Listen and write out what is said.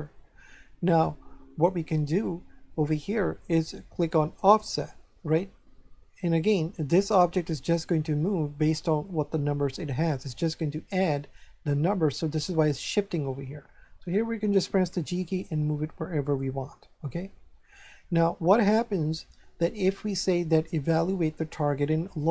Now, what we can do over here is click on offset, right? And again, this object is just going to move based on what the numbers it has. It's just going to add the numbers. So this is why it's shifting over here. So here we can just press the G key and move it wherever we want, okay? Now, what happens that if we say that evaluate the target in